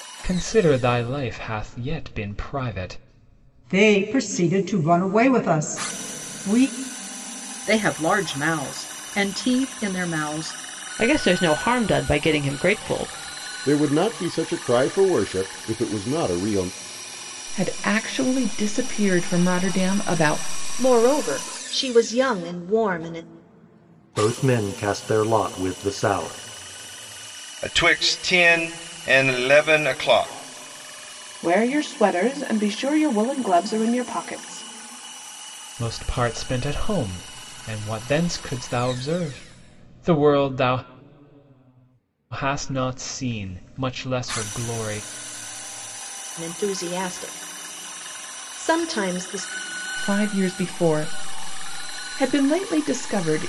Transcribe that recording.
Consider thy life hath yet been private. They proceeded to run away with us. They have large mouths, and teeth in their mouths. I guess there's no harm done by getting him grateful. There would not be such a cry for worship if it was not a real... had actually disappeared from Rotterdam about... Moreover, she was young and warm and... Both men cast their lot with the South. Betwixt 10 and 11 o'clock. Wear your sweaters and be sure your woolen gloves are in your pockets. Most part spent at home, and what thence couldst thou observe? The world thou hast not seen, much less her glory. Enthusiastic. Sometimes this 5 years before had been lately discovered